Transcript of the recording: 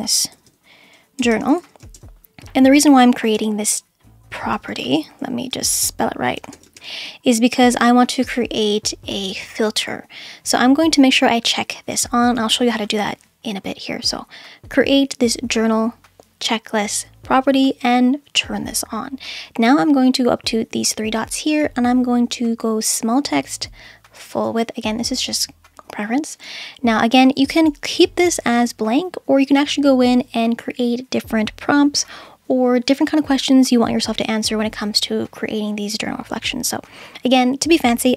this journal. And the reason why I'm creating this property, let me just spell it right, is because I want to create a filter. So I'm going to make sure I check this on. I'll show you how to do that in a bit here. So create this journal checklist property and turn this on. Now I'm going to go up to these 3 dots here and I'm going to go small text, full width. Again, this is just preference. Now again, you can keep this as blank, or you can actually go in and create different prompts or different kind of questions you want yourself to answer when it comes to creating these journal reflections. So again, to be fancy,